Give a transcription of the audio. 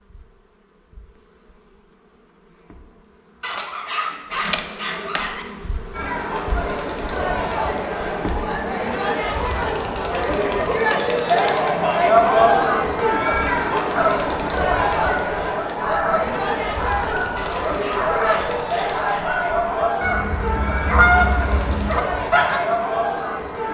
(no speech)